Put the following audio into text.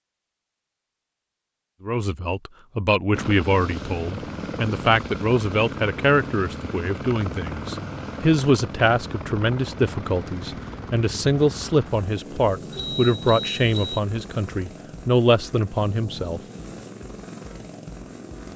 Roosevelt, about which we have already told, and the fact that Roosevelt had a characteristic way of doing things. His was a task of tremendous difficulties, and a single slip on his part would have brought shame upon his country, no less than upon himself.